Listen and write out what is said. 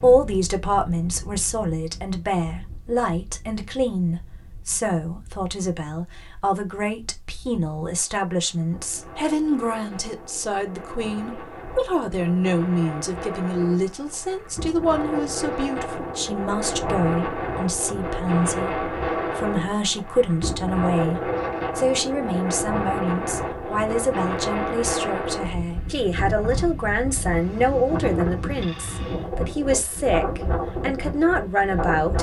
All these departments were solid and bare, light and clean. So, thought Isabel, are the great penal establishments. Heaven grant it, sighed the Queen. But are there no means of giving a little sense to the one who is so beautiful? She must go and see Pansy. From her she couldn't turn away. So she remained some moments, while Isabel gently stroked her hair. She had a little grandson no older than the prince, but he was sick and could not run about